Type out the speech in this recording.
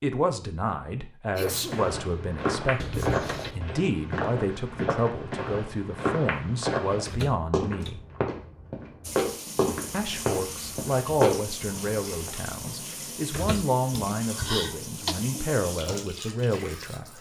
It was denied, as was to have been expected. Indeed, why they took the trouble to go through the forms was beyond me. Ash Forks, like all western railroad towns, is one long line of buildings running parallel with the railway track.